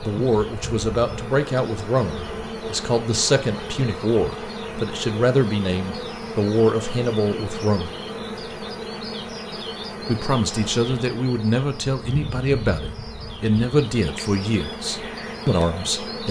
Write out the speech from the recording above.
The war, which was about to break out with Rome, is called the Second Punic War, but it should rather be named the War of Hannibal with Rome. We promised each other that we would never tell anybody about it, and never did for years. Arms